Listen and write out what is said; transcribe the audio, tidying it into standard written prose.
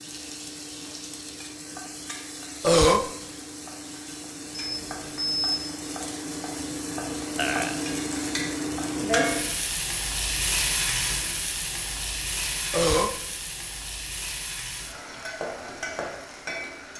(no speech)